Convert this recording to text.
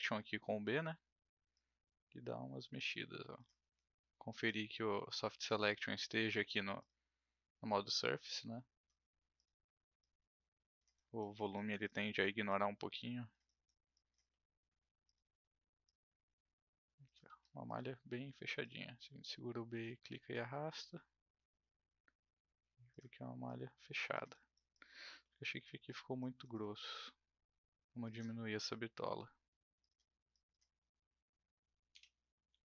Action aqui com o B, né? E dar umas mexidas, ó. Conferir que o Soft Selection esteja aqui no modo Surface, né? O volume ele tende a ignorar um pouquinho. Aqui, ó, uma malha bem fechadinha. A gente segura o B, clica e arrasta. Aqui é uma malha fechada. Eu achei que aqui ficou muito grosso. Vamos diminuir essa bitola.